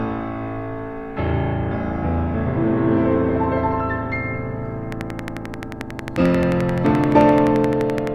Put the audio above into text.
(no speech)